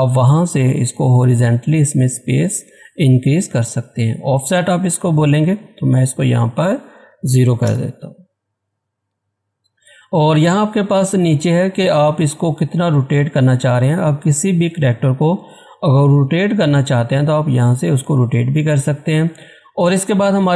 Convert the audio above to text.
अब वहाँ से इसको हॉरिजेंटली इसमें स्पेस इंक्रीज कर सकते हैं। ऑफसेट आप इसको बोलेंगे तो मैं इसको यहाँ पर 0 कर देता हूँ। और यहाँ आपके पास नीचे है कि आप इसको कितना रोटेट करना चाह रहे हैं। आप किसी भी कैरेक्टर को अगर रोटेट करना चाहते हैं तो आप यहाँ से उसको रोटेट भी कर सकते हैं। और इसके बाद हमारे